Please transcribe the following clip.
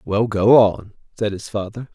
"Well, go on," said his father.